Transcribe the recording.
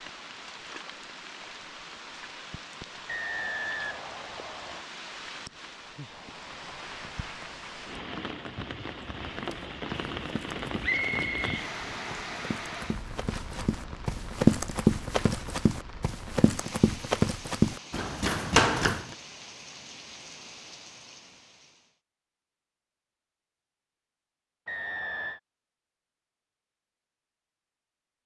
(no speech)